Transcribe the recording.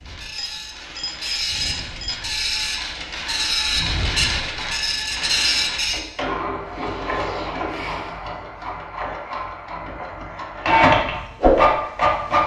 (no speech)